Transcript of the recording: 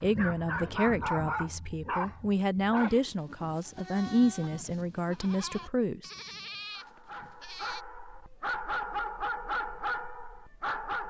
Ignorant of the character of these people, we had now additional cause of uneasiness in regard to Mr. Preuss.